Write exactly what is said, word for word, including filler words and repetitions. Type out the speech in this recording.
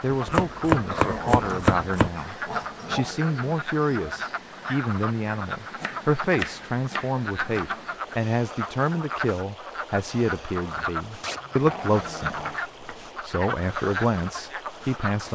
There was no coolness or hauteur about her now. She seemed more furious even than the animal. Her face, transformed with hate, and as determined to kill as he had appeared to be. He looked loathsome. So, after a glance, he passed on.